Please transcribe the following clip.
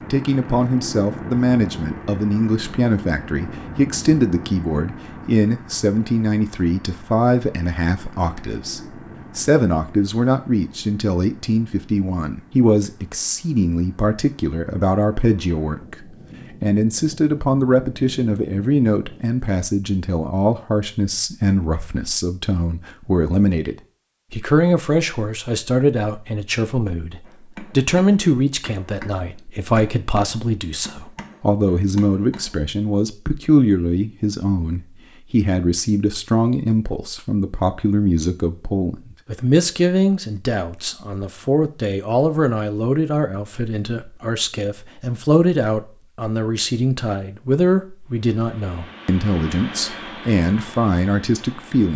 Taking upon himself the management of an English piano factory, he extended the keyboard in 1793 to 5½ octaves. 7 octaves were not reached until 1851. He was exceedingly particular about arpeggio work, and insisted upon the repetition of every note and passage until all harshness and roughness of tone were eliminated. Procuring a fresh horse, I started out in a cheerful mood, determined to reach camp that night if I could possibly do so. Although his mode of expression was peculiarly his own, he had received a strong impulse from the popular music of Poland. With misgivings and doubts, on the 4th day Oliver and I loaded our outfit into our skiff and floated out on the receding tide, whither we did not know. Intelligence and fine artistic feeling